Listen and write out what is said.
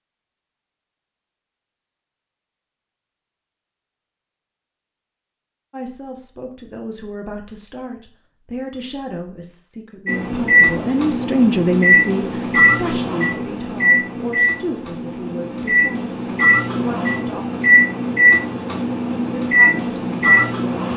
Myself spoke to those who were about to start. They are to shadow, as secretly as possible, any stranger they may see, especially if they be tall, or stoop as if he would disguise himself. What I promised, and that was